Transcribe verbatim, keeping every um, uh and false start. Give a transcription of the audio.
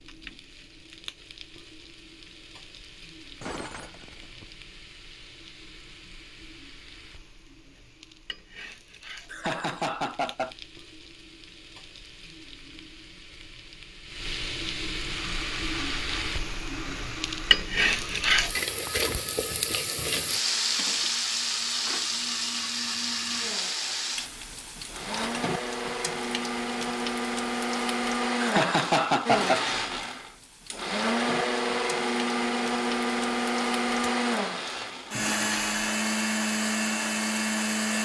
(no speech)